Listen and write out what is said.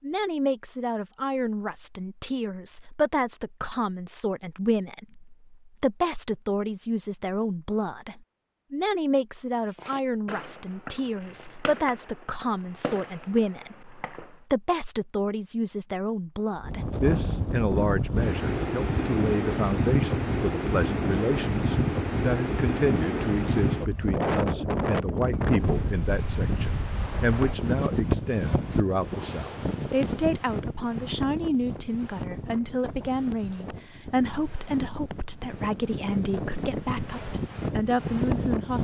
Manny makes it out of iron rust and tears, but that's the common sort and women. The best authorities uses their own blood. Manny makes it out of iron rust and tears, but that's the common sort and women. The best authorities uses their own blood. This, in a large measure, helped to lay the foundation for the pleasant relations that had continued to exist between us and the white people in that section, and which now extend throughout the South. They stayed out upon the shiny new tin gutter until it began raining, and hoped that Raggedy Andy could get back up. And of the Moon Hoon